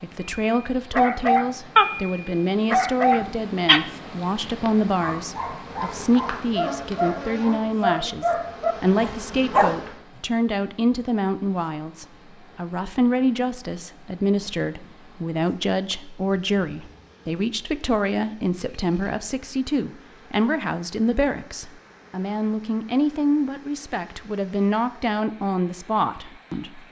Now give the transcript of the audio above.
If the trail could have told tales, there would have been many a story of dead men washed upon the bars, of sneak thieves given 39 lashes, and like the scapegoat, turned out into the mountain wilds, a rough and ready justice administered without judge or jury. They reached Victoria in September of '62 and were housed in the barracks. A man looking anything but respect would have been knocked down on the spot.